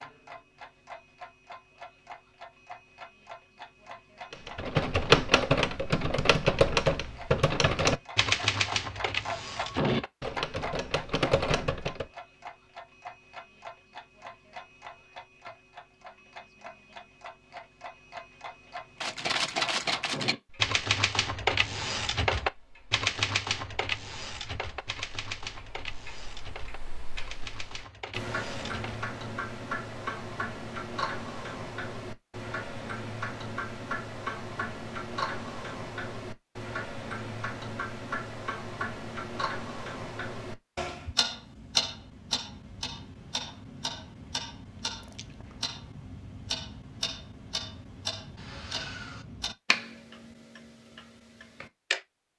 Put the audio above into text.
(no speech)